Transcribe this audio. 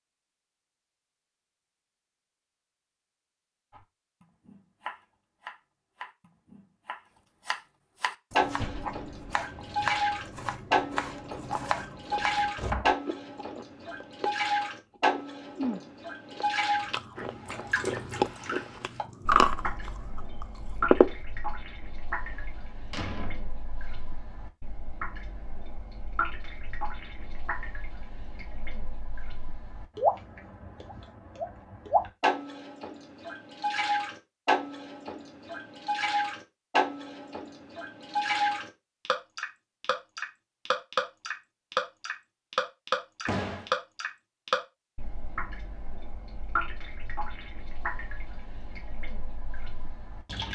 (no speech)